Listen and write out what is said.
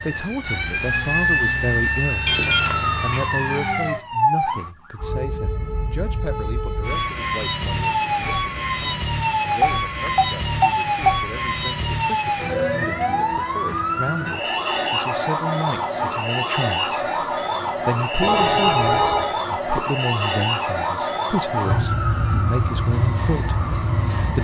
They told him that their father was very ill, and that they were afraid nothing could save him. Judge Pepperleigh put the rest of his wife's money into his sister's account, and William and Peggy got to choose a tooth with every cent that his sister suggested that he would prefer. He grounded until several nights sitting in a trance. Then he pulled a few hairs and put them on his own fingers. His horse would make his way on foot. The